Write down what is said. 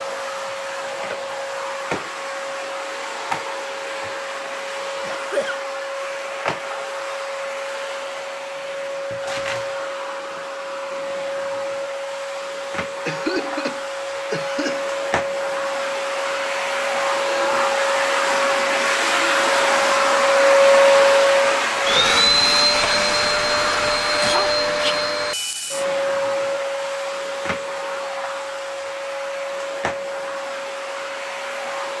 (no speech)